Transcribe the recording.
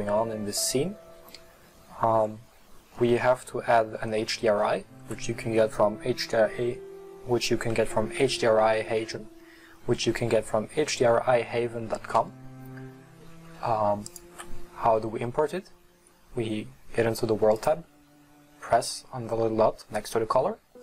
on in this scene. We have to add an HDRI, which you can get from HDRI Haven, which you can get from hdrihaven.com. How do we import it? We get into the World tab, press on the little dot next to the color,